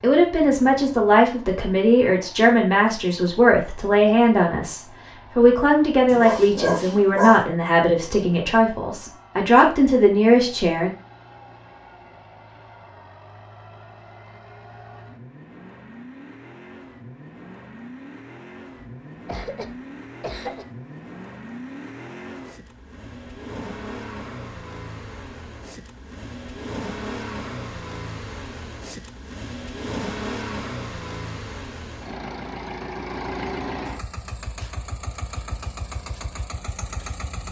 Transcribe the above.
It would have been as much as the life of the committee or its German masters was worth to lay a hand on us, for we clung together like leeches, and we were not in the habit of sticking at trifles. I dropped into the nearest chair,